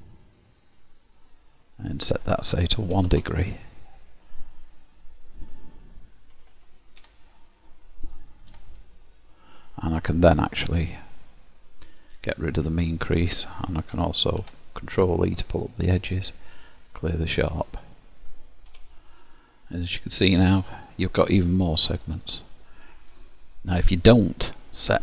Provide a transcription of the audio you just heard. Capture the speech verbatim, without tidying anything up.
and set that, say, to one degree. And I can then actually get rid of the mean crease, and I can also Control E to pull up the edges, clear the sharp. As you can see now, you've got even more segments. Now if you don't set